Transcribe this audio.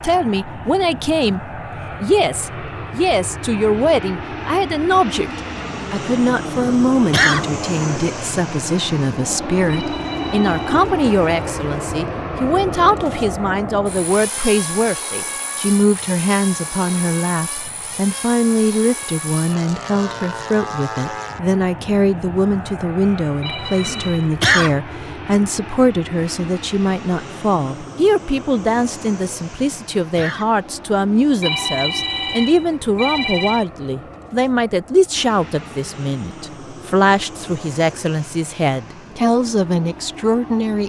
Tell me, when I came, yes, to your wedding, I had an object. I could not for a moment entertain Dick's supposition of a spirit. In our company, Your Excellency, he went out of his mind over the word praiseworthy. She moved her hands upon her lap, and finally lifted one and held her throat with it. Then I carried the woman to the window and placed her in the chair, and supported her so that she might not fall. Here people danced in the simplicity of their hearts to amuse themselves, and even to romp wildly. They might at least shout at this minute, flashed through His Excellency's head. Tells of an extraordinary